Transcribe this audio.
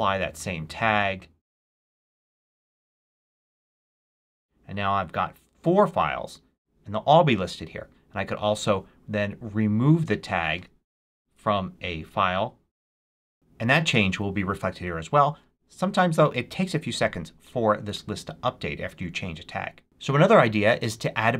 apply that same tag. And now I've got 4 files and they'll all be listed here. And I could also then remove the tag from a file and that change will be reflected here as well. Sometimes though it takes a few seconds for this list to update after you change a tag. So another idea is to add a